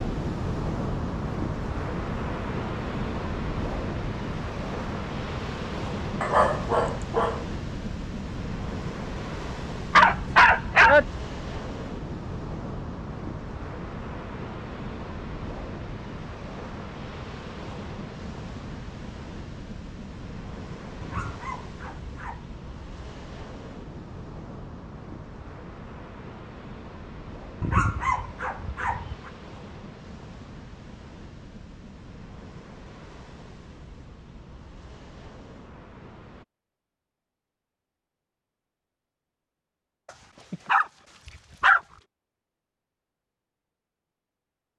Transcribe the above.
(no speech)